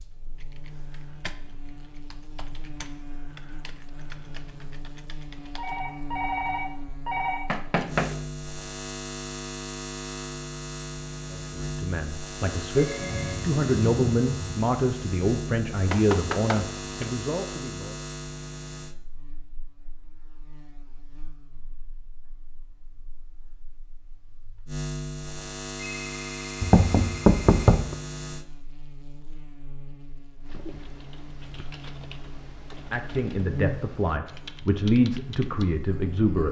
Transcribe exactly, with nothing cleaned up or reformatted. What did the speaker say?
To man. Like a swift, two hundred noblemen, martyrs to the old French ideas of honor, had resolved to be loyal. Acting in the depth of life, which leads to creative exuberance.